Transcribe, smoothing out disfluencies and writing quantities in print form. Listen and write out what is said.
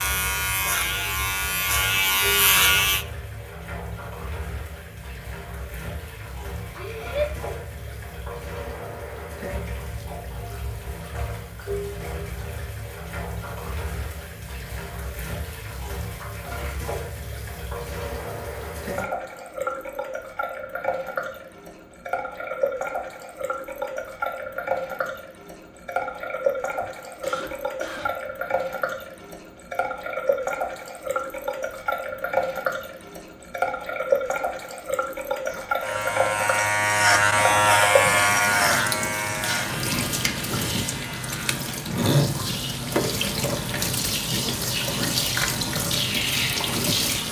(no speech)